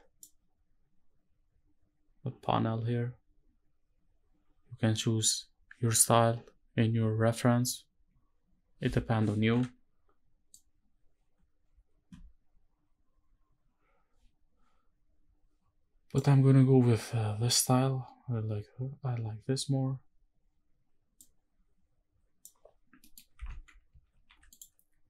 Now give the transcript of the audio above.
a panel here. You can choose your style in your reference. It depends on you. But I'm gonna go with this style. I like this more.